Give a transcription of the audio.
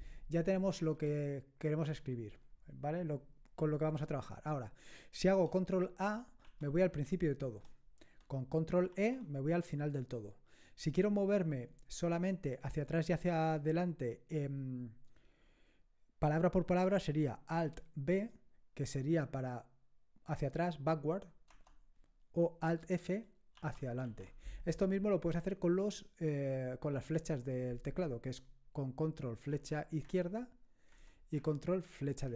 Ya tenemos lo que queremos escribir, ¿vale? Con lo que vamos a trabajar. Ahora, si hago control A, me voy al principio de todo. Con control E me voy al final del todo. Si quiero moverme solamente hacia atrás y hacia adelante, palabra por palabra, sería Alt B, que sería para hacia atrás, backward, o Alt F hacia adelante. Esto mismo lo puedes hacer con las flechas del teclado, que es con control flecha izquierda y control flecha derecha.